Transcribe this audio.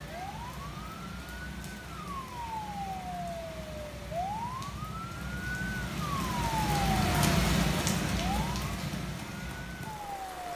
(no speech)